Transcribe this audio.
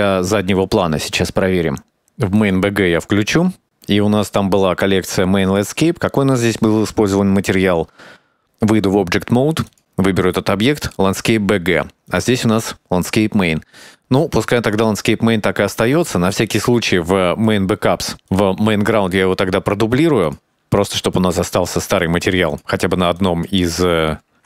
заднего плана сейчас проверим. В MainBG я включу. И у нас там была коллекция Main Landscape. Какой у нас здесь был использован материал? Выйду в Object Mode, выберу этот объект Landscape BG. А здесь у нас Landscape Main. Ну, пускай тогда Landscape Main так и остается. На всякий случай в Main Backups, в Main Ground я его тогда продублирую. Просто чтобы у нас остался старый материал. Хотя бы на одном из